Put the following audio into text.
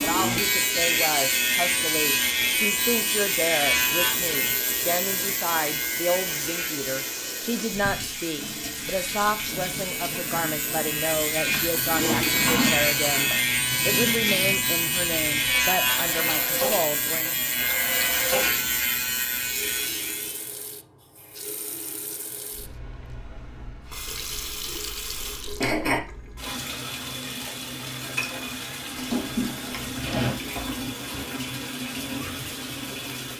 Now you can say yes, huskily, to think you're there with me, standing beside the old zinc eater. She did not speak, but a soft rustling of her garments let him know that she had gone back to her chair again. It would remain in her name, but under my control during...